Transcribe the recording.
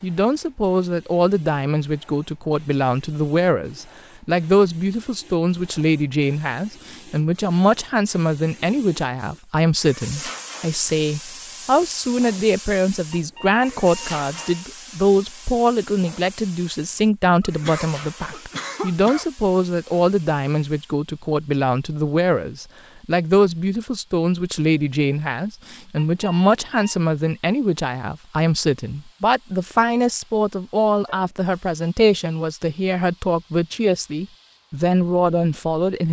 You don't suppose that all the diamonds which go to court belong to the wearers, like those beautiful stones which Lady Jane has, and which are much handsomer than any which I have, I am certain. I say, how soon at the appearance of these grand court cards did those poor little neglected deuces sink down to the bottom of the pack. You don't suppose that all the diamonds which go to court belong to the wearers, like those beautiful stones which Lady Jane has, and which are much handsomer than any which I have, I am certain. But the finest sport of all after her presentation was to hear her talk virtuously. Then Rawdon followed in